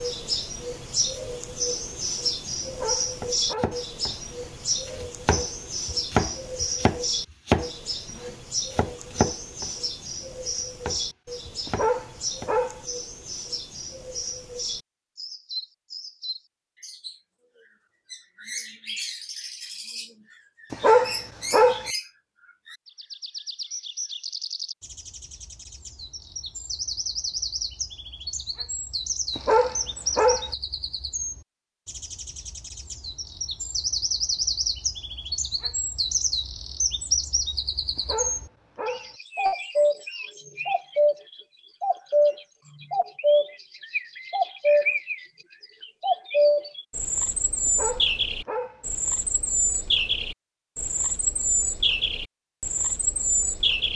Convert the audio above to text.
(no speech)